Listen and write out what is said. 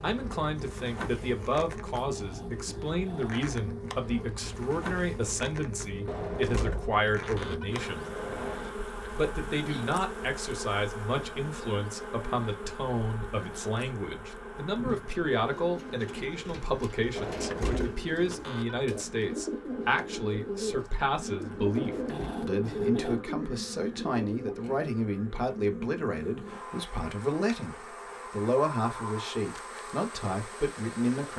I'm inclined to think that the above causes explain the reason of the extraordinary ascendancy it has acquired over the nation, but that they do not exercise much influence upon the tone of its language. The number of periodical and occasional publications which appears in the United States actually surpasses belief. Into a compass so tiny that the writing had been partly obliterated was part of a letter. The lower half of the sheet, not typed but written in the